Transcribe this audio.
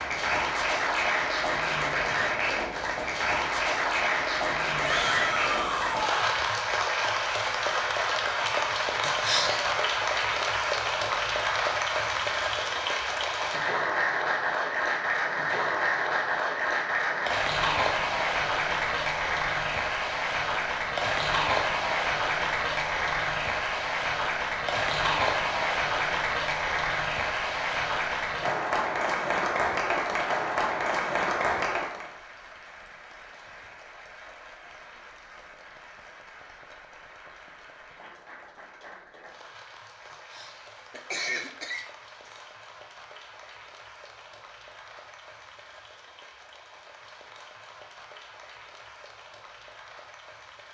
(no speech)